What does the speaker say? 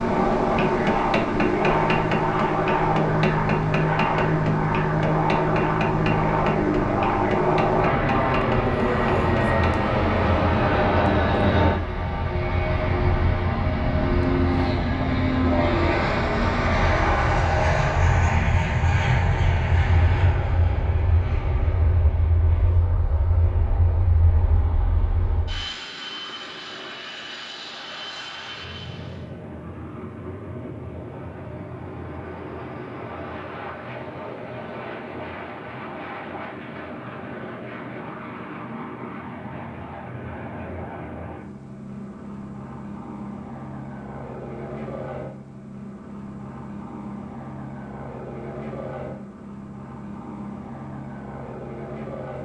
(no speech)